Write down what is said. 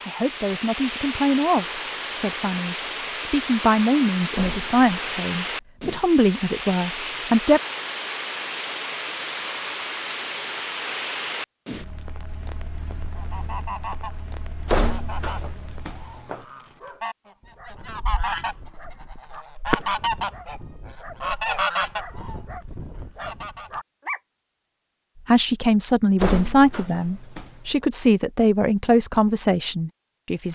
"I hope there is nothing to complain of," said Fanny, speaking by no means in a defiant tone, but humbly as it were, and as she came suddenly within sight of them, she could see that they were in close conversation.